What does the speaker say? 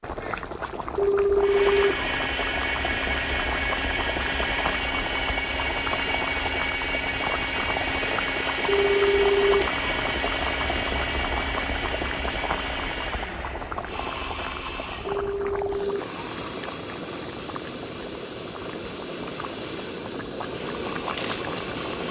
(no speech)